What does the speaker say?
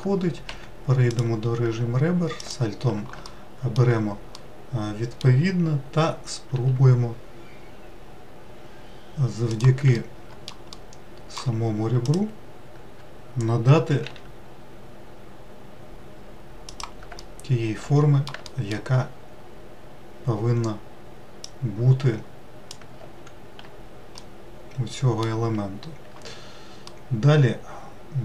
підходить. Перейдемо до режиму ребер, сальтом беремо відповідно та спробуємо завдяки самому ребру надати тієї форми, яка повинна бути у цього елементу. Далі